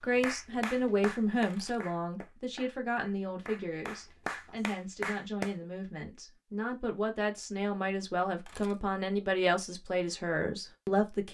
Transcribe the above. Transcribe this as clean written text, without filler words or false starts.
Grace had been away from home so long that she had forgotten the old figures, and hence did not join in the movement. Not but what that snail might as well have come upon anybody else's plate as hers. Left the